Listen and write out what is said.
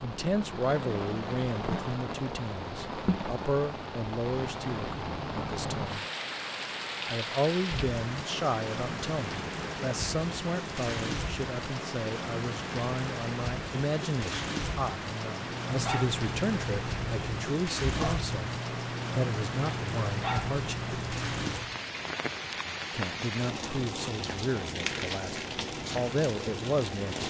Intense rivalry ran between the two teams, Upper and Lower Steilacoom, at this time. I have always been shy about telling, lest some smart fellow should up and say I was drawing on my imagination. As to this return trip, I can truly say for myself that it was not one of hardship. Camp did not prove so dreary as the last one, although it was more